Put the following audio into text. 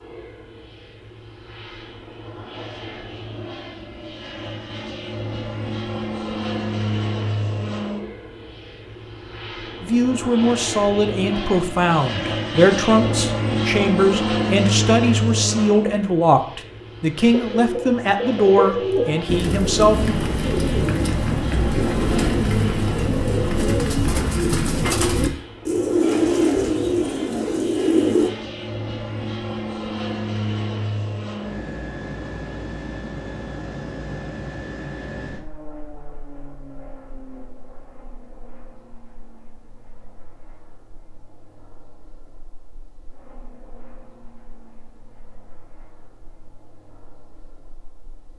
Views were more solid and profound. Their trunks, chambers, and studies were sealed and locked. The king left them at the door, and he himself